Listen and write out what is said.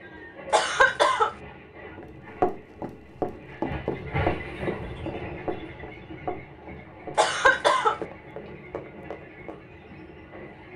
(no speech)